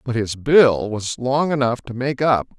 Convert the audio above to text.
but his bill was long enough to make up